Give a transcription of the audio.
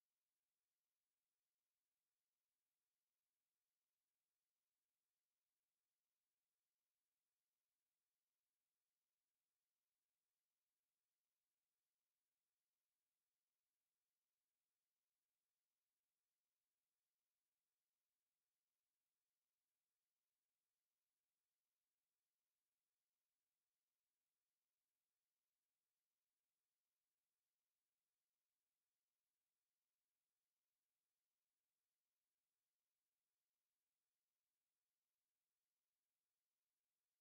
(no speech)